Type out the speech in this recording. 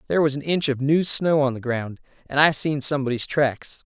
There was an inch of new snow on the ground, and I seen somebody's tracks.